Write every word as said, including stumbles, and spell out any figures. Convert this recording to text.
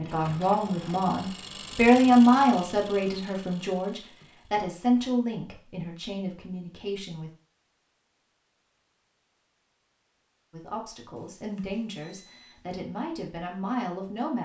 gone wrong with Maud. Barely a mile separated her from George, that essential link in her chain of communication with with obstacles and dangers that it might have been a mile of no